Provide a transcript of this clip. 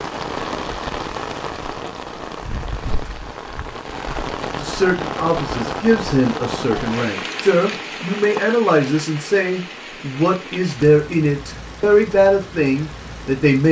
Certain offices gives him a certain rank. Sir, you may analyze this and say, what is there in it? Very bad a thing that they